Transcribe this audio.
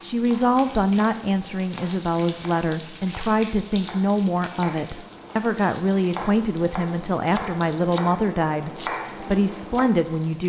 She resolved on not answering Isabella's letter, and tried to think no more of it. I never got really acquainted with him until after my little mother died, but he's splendid when you do